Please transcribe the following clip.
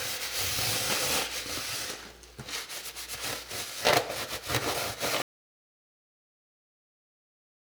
(no speech)